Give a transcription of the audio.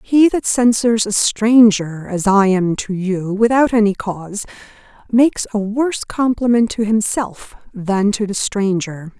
He that censures a stranger, as I am to you, without any cause, makes a worse compliment to himself than to the stranger.